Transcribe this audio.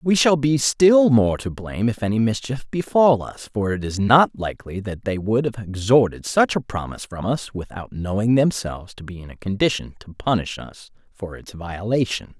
We shall be still more to blame if any mischief befall us, for it is not likely that they would have extorted such a promise from us without knowing themselves to be in a condition to punish us for its violation.